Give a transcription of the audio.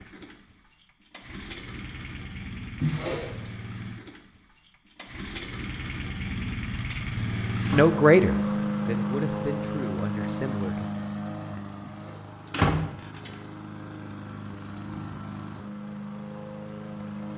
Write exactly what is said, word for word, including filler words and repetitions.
No greater than would have been true under similar conditions.